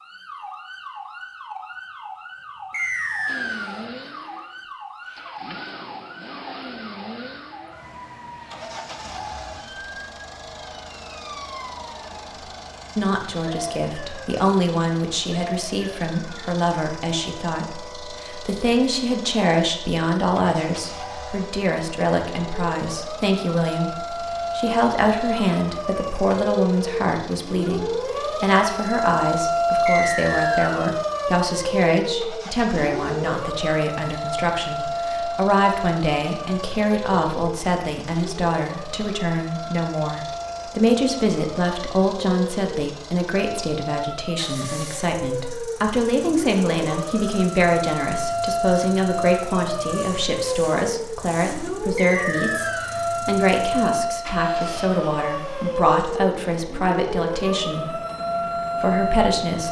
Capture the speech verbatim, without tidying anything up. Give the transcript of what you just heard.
Not George's gift, the only one which she had received from her lover, as she thought. The thing she had cherished beyond all others, her dearest relic and prize. Thank you, William. She held out her hand, but the poor little woman's heart was bleeding. And as for her eyes, of course they were at their work. Gauss's carriage, a temporary one, not the chariot under construction, arrived one day and carried off old Sedley and his daughter to return no more. The Major's visit left old John Sedley in a great state of agitation and excitement. After leaving Saint Helena, he became very generous, disposing of a great quantity of ship's stores, claret, preserved meats, and great casks packed with soda water, brought out for his private delectation. For her pettishness,